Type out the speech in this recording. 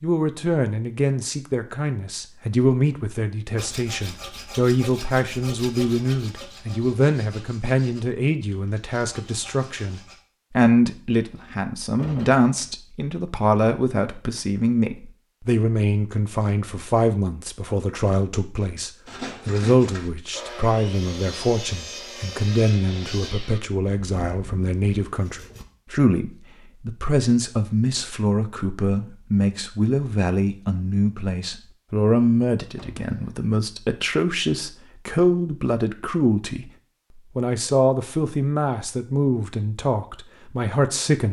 You will return and again seek their kindness, and you will meet with their detestation. Your evil passions will be renewed, and you will then have a companion to aid you in the task of destruction." And Little Handsome danced into the parlor without perceiving me. They remained confined for 5 months before the trial took place, the result of which deprived them of their fortune and condemned them to a perpetual exile from their native country. Truly, the presence of Miss Flora Cooper makes Willow Valley a new place. Flora murdered it again with the most atrocious, cold-blooded cruelty. When I saw the filthy mass that moved and talked, my heart sickened